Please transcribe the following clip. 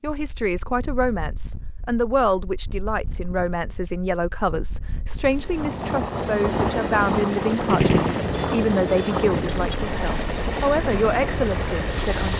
Your history is quite a romance, and the world, which delights in romances in yellow covers, strangely mistrusts those which are bound in living parchment, even though they be gilded like yourself. However, Your Excellency, said